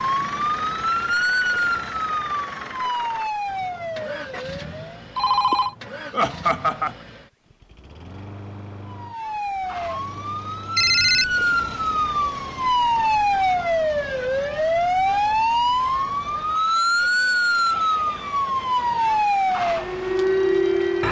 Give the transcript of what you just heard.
(no speech)